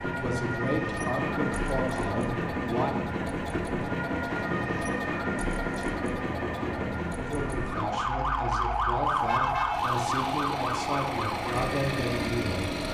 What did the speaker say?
It was a great article about one professional as if welfare was simply outside rather than